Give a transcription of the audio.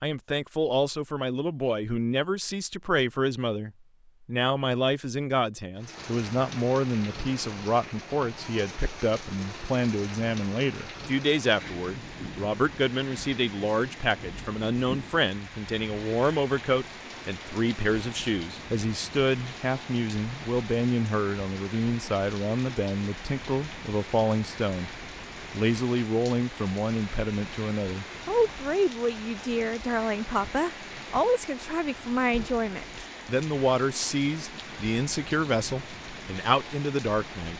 I am thankful also for my little boy who never ceased to pray for his mother. Now my life is in God's hands. It was not more than the piece of rotten quartz he had picked up and planned to examine later. A few days afterward, Robert Goodman received a large package from an unknown friend containing a warm overcoat and 3 pairs of shoes. As he stood, half musing, Will Banion heard on the ravine side around the bend the tinkle of a falling stone, lazily rolling from one impediment to another. Oh, bravely, you dear, darling papa, always contriving for my enjoyment. Then the water seized the insecure vessel, and out into the dark went